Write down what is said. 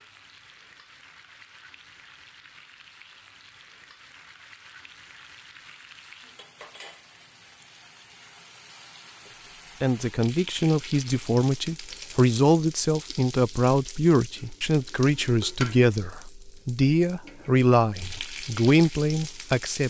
And the conviction of his deformity resolved itself into a proud purity. Creatures together, deer relying, Gwynplaine accepting.